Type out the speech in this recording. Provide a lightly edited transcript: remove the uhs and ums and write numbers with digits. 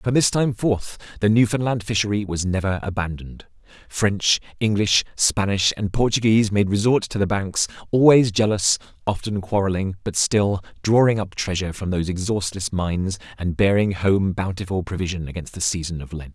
From this time forth, the Newfoundland fishery was never abandoned. French, English, Spanish and Portuguese made resort to the banks, always jealous, often quarrelling, but still drawing up treasure from those exhaustless mines and bearing home bountiful provision against the season of Lent.